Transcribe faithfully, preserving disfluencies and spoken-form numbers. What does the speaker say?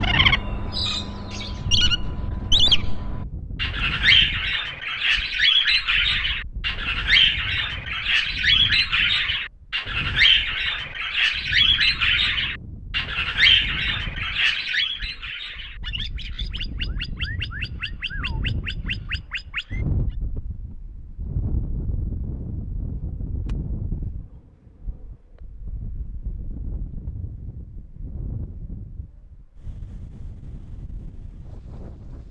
(no speech)